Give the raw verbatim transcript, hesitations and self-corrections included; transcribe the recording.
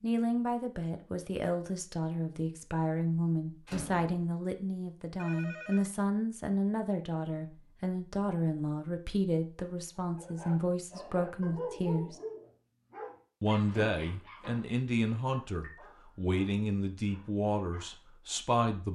Kneeling by the bed was the eldest daughter of the expiring woman, reciting the litany of the dying, and the sons and another daughter and a daughter-in-law repeated the responses in voices broken with tears. One day, an Indian hunter, wading in the deep waters, spied the